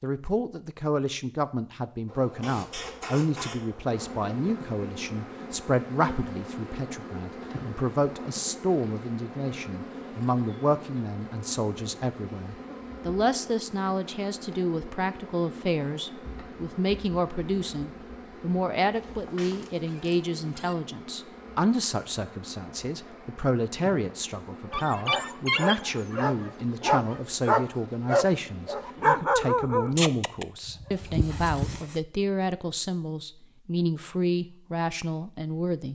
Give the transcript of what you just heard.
The report that the coalition government had been broken up, only to be replaced by a new coalition, spread rapidly through Petrograd and provoked a storm of indignation among the working men and soldiers everywhere. The less this knowledge has to do with practical affairs, with making or producing, the more adequately it engages intelligence. Under such circumstances, the proletariat's struggle for power would naturally move in the channel of Soviet organizations and could take a more normal course. Shifting about of the theoretical symbols meaning free, rational, and worthy.